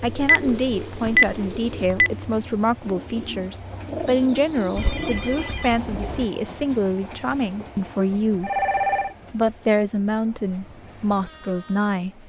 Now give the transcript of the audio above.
I cannot indeed point out in detail its most remarkable features, but in general the blue expanse of the sea is singularly charming for you. But there is a mountain, moss grows nigh.